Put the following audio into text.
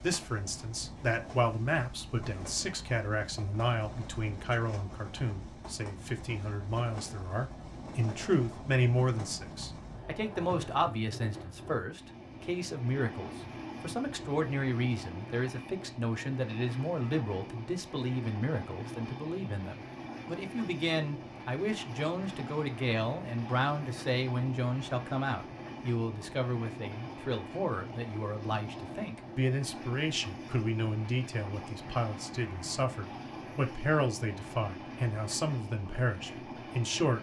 This, for instance, that while the maps put down 6 cataracts in the Nile between Cairo and Khartoum, say 1,500 miles there are, in truth, many more than 6. I take the most obvious instance first, case of miracles. For some extraordinary reason, there is a fixed notion that it is more liberal to disbelieve in miracles than to believe in them. But if you begin, I wish Jones to go to Gale and Brown to say when Jones shall come out, you will discover with a thrill of horror that you are obliged to think. Be an inspiration could we know in detail what these pilots did and suffered, what perils they defied, and how some of them perished. In short,